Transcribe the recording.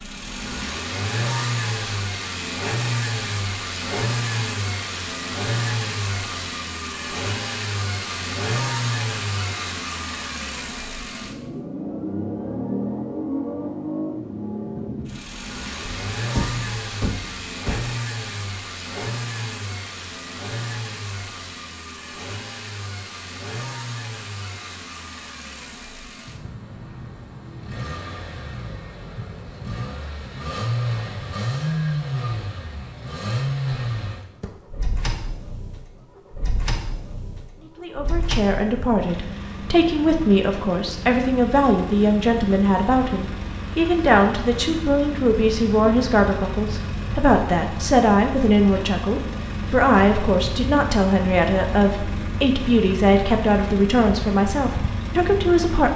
Over a chair and departed, taking with me, of course, everything of value the young gentleman had about him, even down to the 2 brilliant rubies he wore in his garter buckles. "About that," said I, with an inward chuckle, for I, of course, did not tell Henrietta of 8 beauties I had kept out of the returns for myself, took him to his apartment